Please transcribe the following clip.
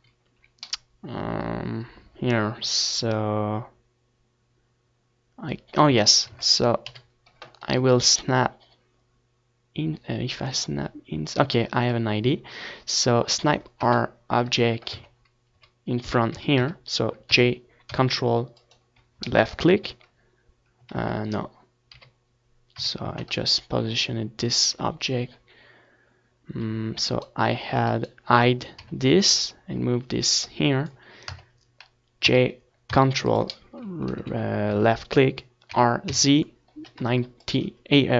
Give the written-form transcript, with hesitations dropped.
here. So so I will snap in. If I snap in, okay, I have an ID. So snap our object in front here. So J, control, left click. No. So I just positioned this object. So I had hide this and move this here. J, control, left click, RZ 90